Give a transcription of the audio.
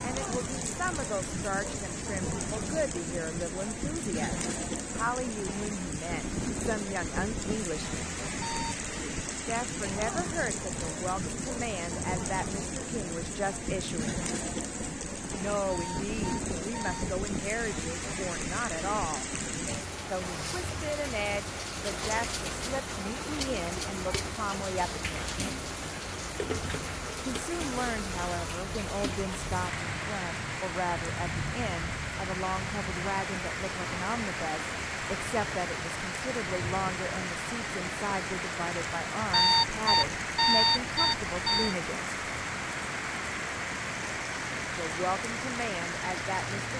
And it will do some of those starched and trim people good to hear a little enthusiasm. Holly knew whom he meant, some young Englishman. Jasper never heard such a welcome command as that Mr. King was just issuing. No, indeed, we must go in carriages, or not at all. So he twisted and edged, but Jasper slipped neatly in and looked calmly up at him. He soon learned, however, when old Ben stopped in front, or rather at the end, of a long covered wagon that looked like an omnibus, except that it was considerably longer and the seats inside were divided by arms, padded, to make them comfortable to lean against. The welcome command as that Mr.